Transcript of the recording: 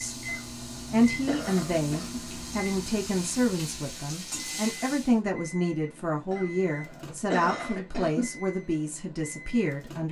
And he and they, having taken servants with them, and everything that was needed for a whole year, set out for the place where the beast had disappeared under